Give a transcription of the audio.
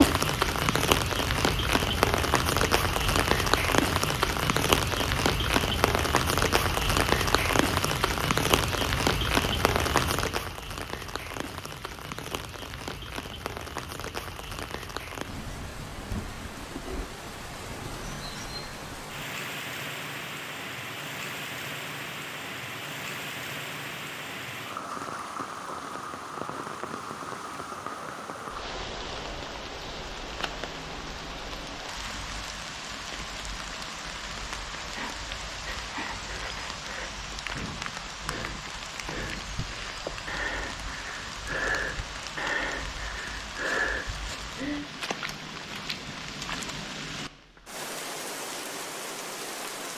(no speech)